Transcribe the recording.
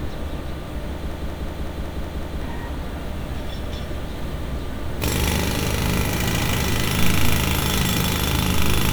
(no speech)